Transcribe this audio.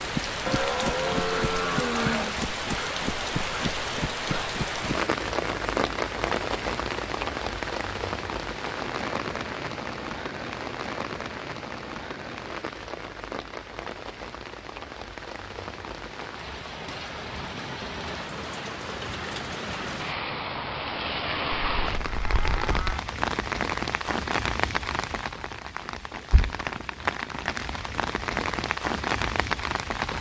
(no speech)